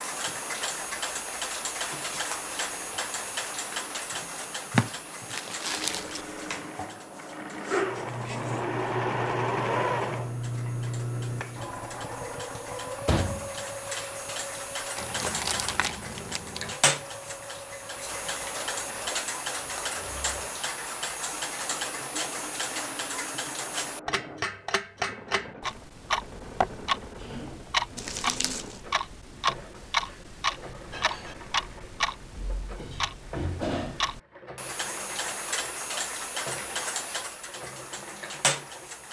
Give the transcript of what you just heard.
(no speech)